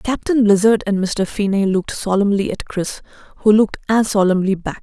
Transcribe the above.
Captain Blizzard and Mr. Finney looked solemnly at Chris, who looked as solemnly back.